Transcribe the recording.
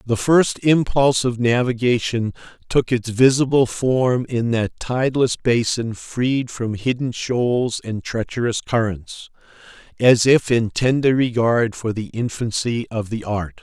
The first impulse of navigation took its visible form in that tideless basin freed from hidden shoals and treacherous currents, as if in tender regard for the infancy of the art.